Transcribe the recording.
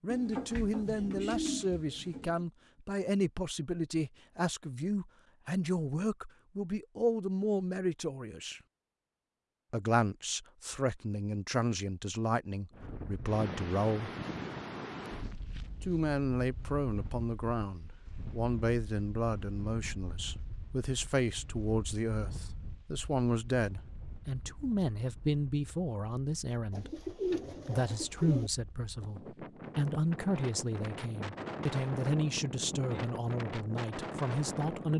Render to him then the last service he can by any possibility ask of you, and your work will be all the more meritorious." A glance, threatening and transient as lightning, replied to Raoul. 2 men lay prone upon the ground, one bathed in blood and motionless, with his face towards the earth. This one was dead. "And 2 men have been before on this errand." "That is true," said Percival, "and uncourteously they came, pitying that any should disturb an honourable knight from his thought on a